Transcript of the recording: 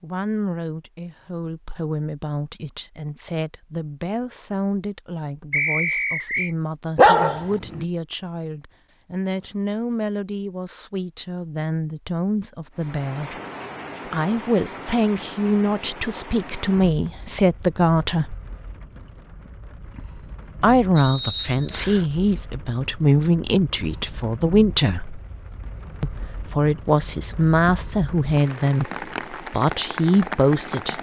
One wrote a whole poem about it and said the bell sounded like the voice of a mother to a good dear child, and that no melody was sweeter than the tones of the bell. "I will thank you not to speak to me," said the garter. "I rather fancy he's about moving into it for the winter," for it was his master who had them, but he boasted